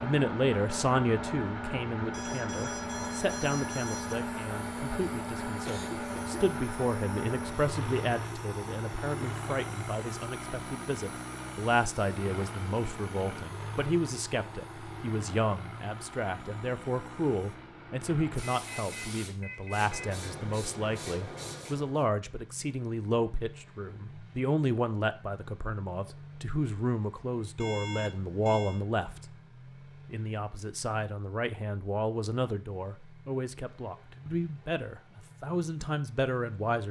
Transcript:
A minute later, Sonia, too, came in with the candle, set down the candlestick, and, completely disconcerted, stood before him, inexpressibly agitated and apparently frightened by this unexpected visit. The last idea was the most revolting, but he was a skeptic. He was young, abstract, and therefore cruel, and so he could not help believing that the last end was the most likely. It was a large but exceedingly low-pitched room, the only one let by the Kapernaumovs, to whose room a closed door led in the wall on the left. In the opposite side, on the right-hand wall, was another door, always kept locked. It would be better, 1,000 times better and wiser,